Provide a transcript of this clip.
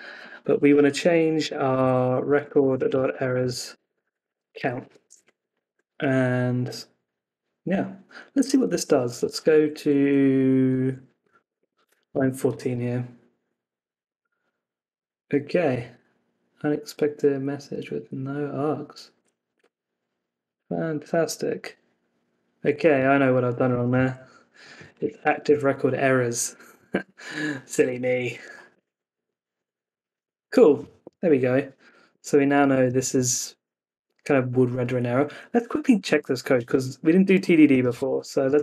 but we want to change our record.errors count. And yeah, let's see what this does. Let's go to line 14 here. Okay, unexpected message with no args. Fantastic. Okay, I know what I've done wrong there. It's active record errors. Silly me. Cool, there we go. So we now know this is kind of would render an error. Let's quickly check this code because we didn't do TDD before. So let's